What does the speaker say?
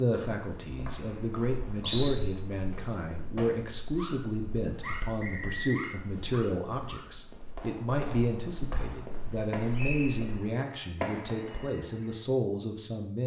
The faculties of the great majority of mankind were exclusively bent upon the pursuit of material objects. It might be anticipated that an amazing reaction would take place in the souls of some men